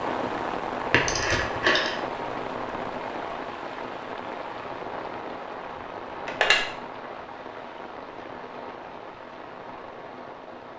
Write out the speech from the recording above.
(no speech)